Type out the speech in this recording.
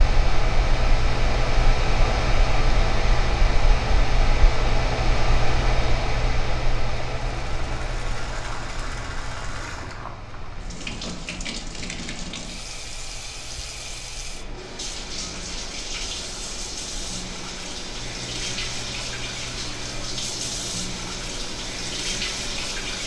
(no speech)